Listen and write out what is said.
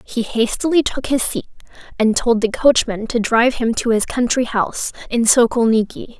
He hastily took his seat and told the coachman to drive him to his country house in Sokolniki.